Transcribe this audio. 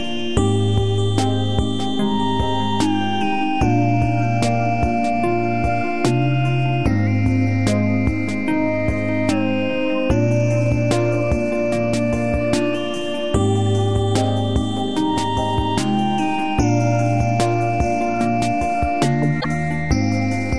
(no speech)